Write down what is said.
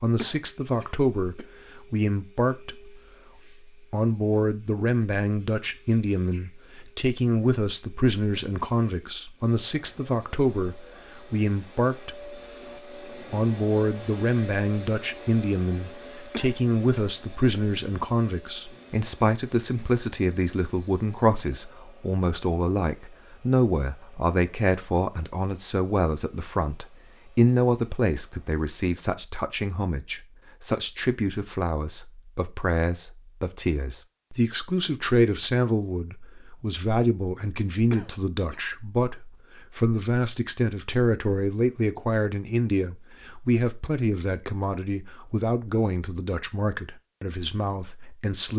On the 6th of October, we embarked on board the Rembang Dutch Indiaman, taking with us the prisoners and convicts. On the 6th of October, we embarked on board the Rembang Dutch Indiaman, taking with us the prisoners and convicts. In spite of the simplicity of these little wooden crosses, almost all alike, nowhere are they cared for and honoured so well as at the front. In no other place could they receive such touching homage, such tribute of flowers, of prayers, of tears. The exclusive trade of sandalwood was valuable and convenient to the Dutch, but, from the vast extent of territory lately acquired in India, we have plenty of that commodity without going to the Dutch market. Out of his mouth and